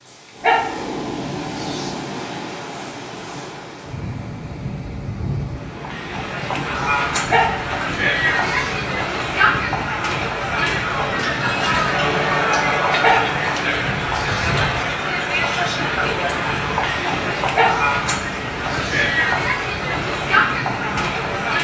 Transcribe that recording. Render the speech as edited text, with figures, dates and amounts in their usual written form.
(no speech)